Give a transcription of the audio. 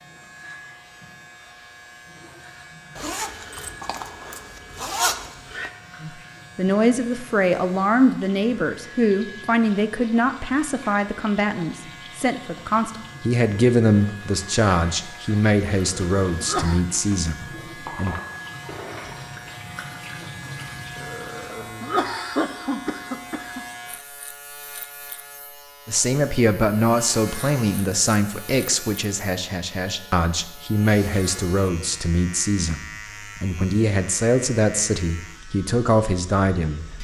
The noise of the fray alarmed the neighbors, who, finding they could not pacify the combatants, sent for the constable. He had given them this charge. He made haste to Rhodes to meet Caesar. The same appear, but not so plainly, in the sign for X, which is ###. He made haste to Rhodes to meet Caesar. And when he had sailed to that city, he took off his diadem